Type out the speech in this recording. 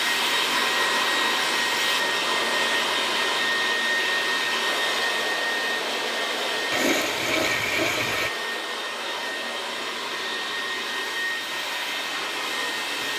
(no speech)